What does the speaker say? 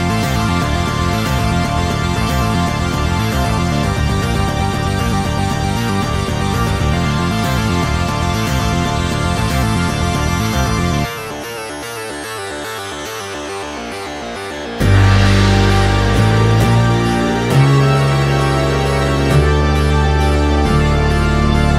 (no speech)